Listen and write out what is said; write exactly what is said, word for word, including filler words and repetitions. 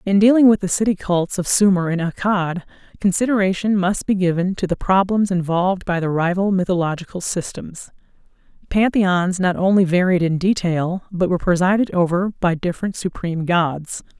In dealing with the city cults of Sumer and Akkad, consideration must be given to the problems involved by the rival mythological systems. Pantheons not only varied in detail, but were presided over by different supreme gods.